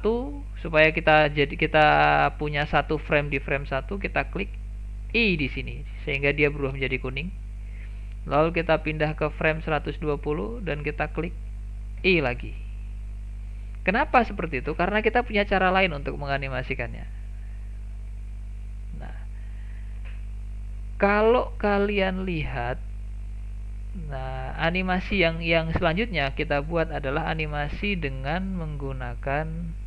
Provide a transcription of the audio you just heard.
supaya kita punya satu frame di frame 1, kita klik I di sini sehingga dia berubah menjadi kuning. Lalu kita pindah ke frame 120 dan kita klik I lagi. Kenapa seperti itu? Karena kita punya cara lain untuk menganimasikannya. Nah, kalau kalian lihat, nah, animasi yang selanjutnya kita buat adalah animasi dengan menggunakan